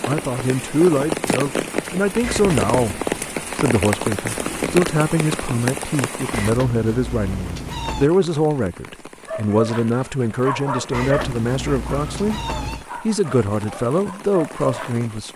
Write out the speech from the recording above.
I thought him too light built, and I think so now, said the horsebreaker, still tapping his prominent teeth with the metal head of his riding whip. There was his whole record, and was it enough to encourage him to stand up to the master of Croxley? He's a good-hearted fellow, though cross-grained with